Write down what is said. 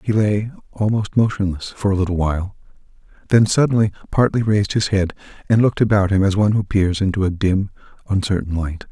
He lay almost motionless for a little while, then suddenly partly raised his head and looked about him as one who peers into a dim, uncertain light.